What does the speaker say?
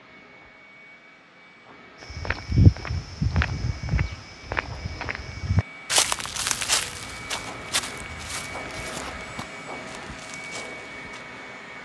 (no speech)